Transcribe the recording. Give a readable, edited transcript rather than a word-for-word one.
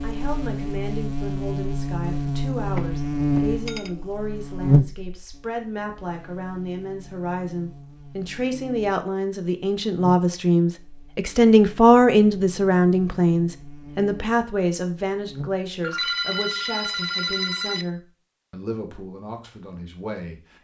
I held my commanding foothold in the sky for 2 hours, gazing on the glorious landscape spread map-like around the immense horizon, and tracing the outlines of the ancient lava streams, extending far into the surrounding plains, and the pathways of vanished glaciers of which Shasta had been the center. Liverpool and Oxford on his way,